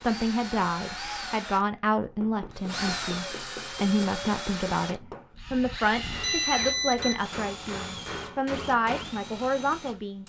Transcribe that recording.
Something had died, had gone out and left him empty, and he must not think about it. From the front, his head looked like an upright beam. From the side, like a horizontal beam.